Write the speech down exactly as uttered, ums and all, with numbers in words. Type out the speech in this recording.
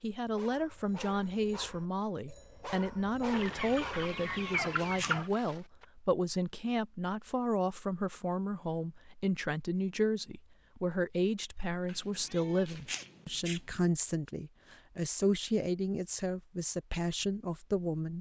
He had a letter from John Hayes for Molly, and it not only told her that he was alive and well, but was in camp not far off from her former home in Trenton, New Jersey, where her aged parents were still living. Constantly associating itself with the passion of the woman